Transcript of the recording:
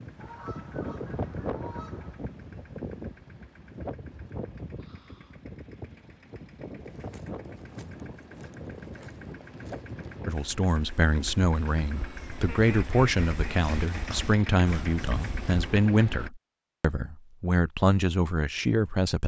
Several storms bearing snow and rain. The greater portion of the calendar, springtime of Utah, has been winter. River, where it plunges over a sheer precipice.